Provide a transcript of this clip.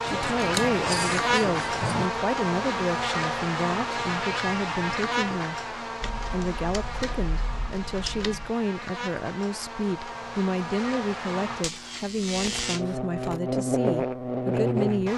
She tore away over the field, in quite another direction from that in which I had been taking her, and the gallop quickened until she was going at her utmost speed, whom I dimly recollected having once gone with my father to see, a good many years